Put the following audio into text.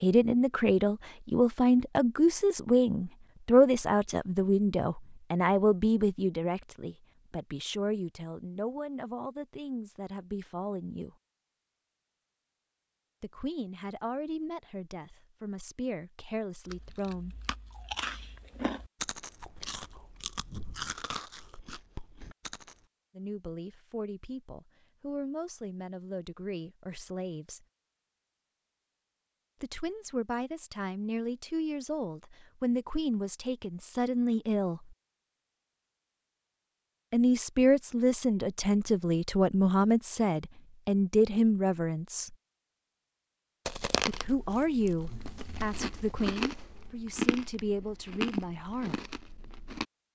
Hidden in the cradle you will find a goose's wing. Throw this out of the window, and I will be with you directly. But be sure you tell no one of all the things that have befallen you." The queen had already met her death from a spear carelessly thrown. The new belief 40 people, who were mostly men of low degree or slaves. The twins were by this time nearly 2 years old when the queen was taken suddenly ill. And these spirits listened attentively to what Muhammad said and did him reverence. "But who are you?" asked the queen, "for you seem to be able to read my heart."